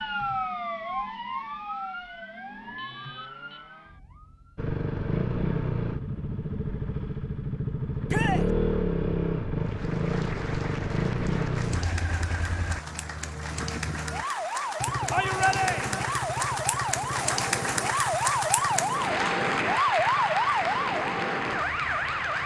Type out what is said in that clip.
(no speech)